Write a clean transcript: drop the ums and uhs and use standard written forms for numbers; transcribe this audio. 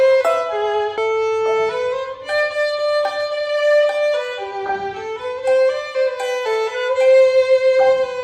(no speech)